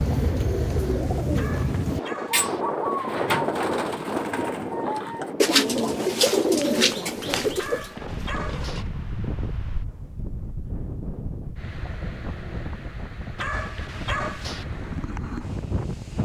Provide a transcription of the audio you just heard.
(no speech)